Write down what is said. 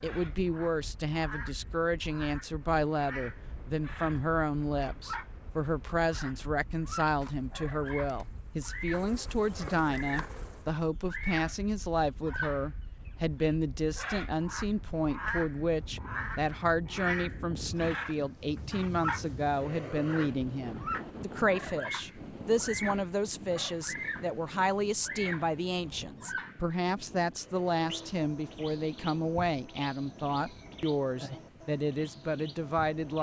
It would be worse to have a discouraging answer by letter than from her own lips, for her presence reconciled him to her will. His feelings towards Dinah, the hope of passing his life with her, had been the distant, unseen point toward which that hard journey from Snowfield 18 months ago had been leading him. The crayfish. This is one of those fishes that were highly esteemed by the ancients. Perhaps that's the last hymn before they come away, Adam thought. Yours, that it is but a divided life.